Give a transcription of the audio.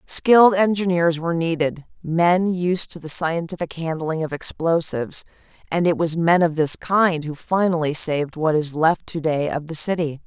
Skilled engineers were needed, men used to the scientific handling of explosives, and it was men of this kind who finally saved what is left today of the city.